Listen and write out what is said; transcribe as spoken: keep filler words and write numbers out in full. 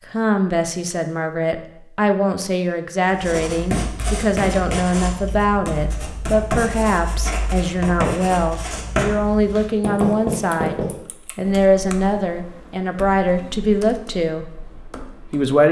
"Come, Bessie," said Margaret. "I won't say you're exaggerating, because I don't know enough about it. But perhaps, as you're not well, you're only looking on one side, and there is another and a brighter to be looked to." He was waiting